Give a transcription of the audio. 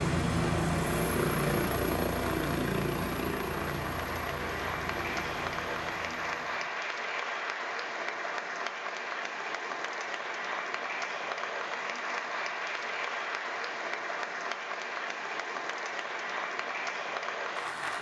(no speech)